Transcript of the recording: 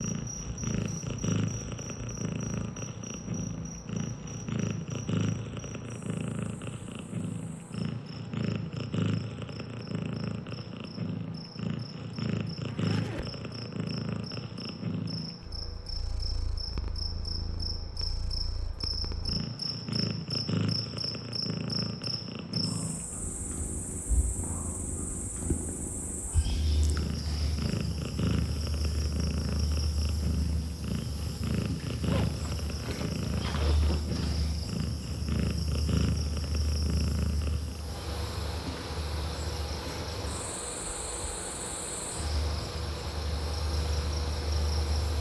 (no speech)